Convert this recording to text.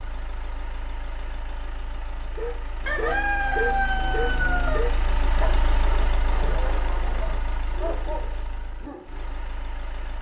(no speech)